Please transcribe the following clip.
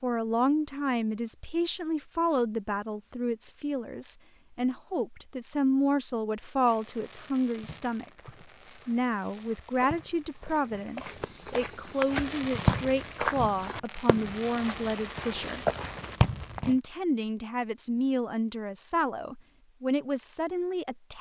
For a long time it has patiently followed the battle through its feelers and hoped that some morsel would fall to its hungry stomach. Now, with gratitude to Providence, it closes its great claw upon the warm-blooded fisher, intending to have its meal under a sallow, when it was suddenly attacked